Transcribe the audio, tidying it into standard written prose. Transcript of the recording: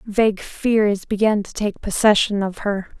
Vague fears began to take possession of her.